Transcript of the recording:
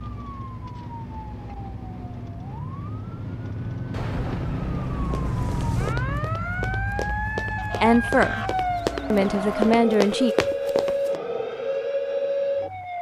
And for of the Commander-in-Chief.